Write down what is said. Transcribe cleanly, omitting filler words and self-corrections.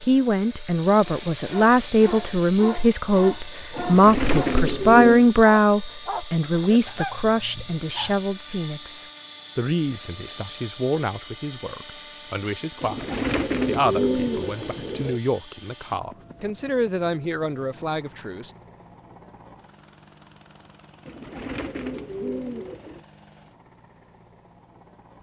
He went, and Robert was at last able to remove his coat, mop his perspiring brow, and release the crushed and dishevelled phoenix. The reason is that he's worn out with his work and wishes quiet. The other people went back to New York in the car. Consider that I'm here under a flag of truce.